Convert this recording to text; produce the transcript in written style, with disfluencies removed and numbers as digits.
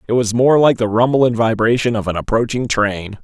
It was more like the rumble and vibration of an approaching train.